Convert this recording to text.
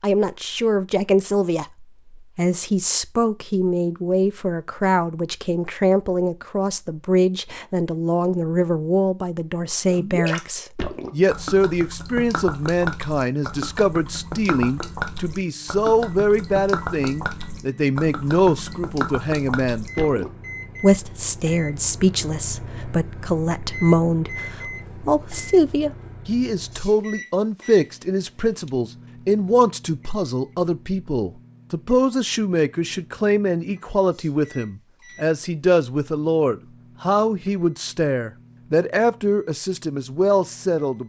I am not sure of Jack and Sylvia." As he spoke he made way for a crowd which came trampling across the bridge and along the river wall by the d'Orsay barracks. "Yet, sir, the experience of mankind has discovered stealing to be so very bad a thing that they make no scruple to hang a man for it." West stared speechless, but Colette moaned, "Oh, Sylvia!" "He is totally unfixed in his principles and wants to puzzle other people. Suppose a shoemaker should claim an equality with him, as he does with a lord. How he would stare! That after a system is well settled